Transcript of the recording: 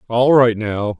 All right now.